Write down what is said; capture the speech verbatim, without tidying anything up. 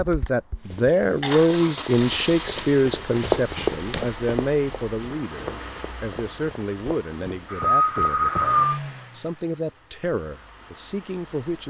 that there rose in Shakespeare's conception, as there may for the reader, as there certainly would in any good actor of the part, something of that terror, the seeking for which